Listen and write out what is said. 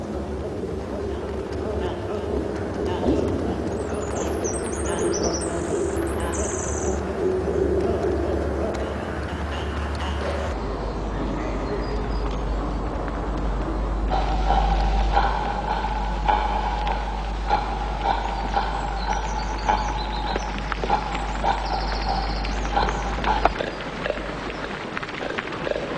(no speech)